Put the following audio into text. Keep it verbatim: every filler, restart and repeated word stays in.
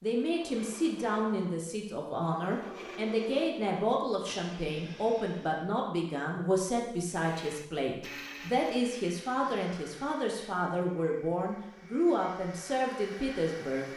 They made him sit down in the seat of honor, and again a bottle of champagne, opened but not begun, was set beside his plate. That is, his father and his father's father were born, grew up, and served in Petersburg,